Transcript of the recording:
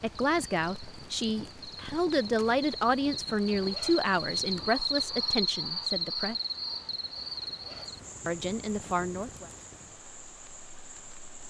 At Glasgow, she held a delighted audience for nearly 2 hours in breathless attention, said the press. Origin in the far northwest.